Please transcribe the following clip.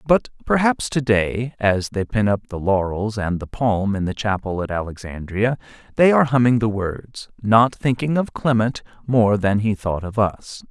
But perhaps today, as they pin up the laurels and the palm in the chapel at Alexandria, they are humming the words, not thinking of Clement more than he thought of us.